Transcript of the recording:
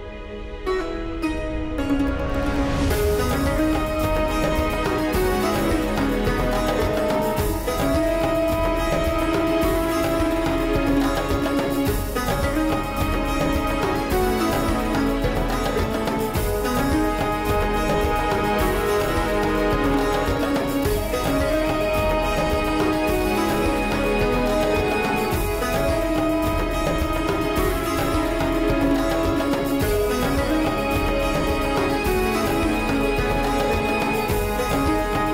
(no speech)